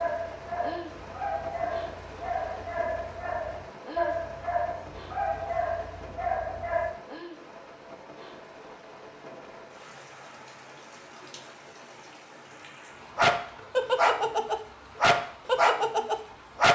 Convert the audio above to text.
(no speech)